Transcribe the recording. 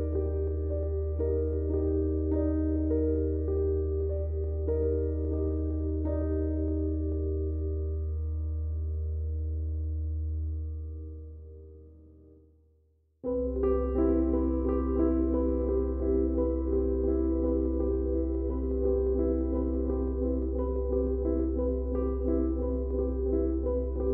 (no speech)